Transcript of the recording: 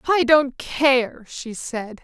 "I don't care," she said.